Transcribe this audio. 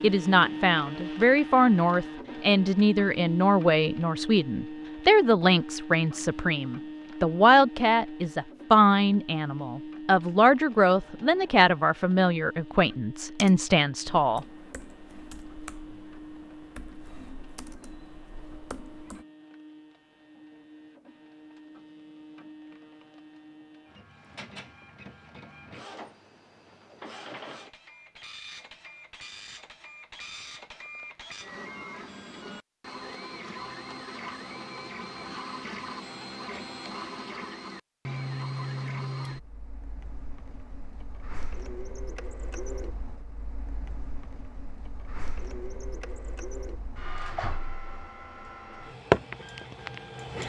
It is not found very far north and neither in Norway nor Sweden. There the lynx reigns supreme. The wildcat is a fine animal, of larger growth than the cat of our familiar acquaintance, and stands tall.